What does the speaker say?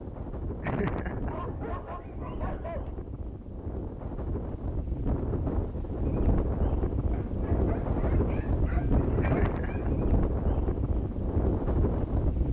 (no speech)